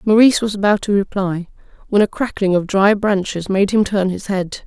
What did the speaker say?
Maurice was about to reply, when a crackling of dry branches made him turn his head.